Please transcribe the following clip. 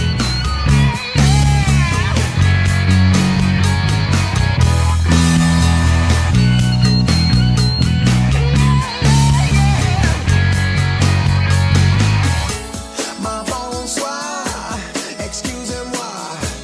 (no speech)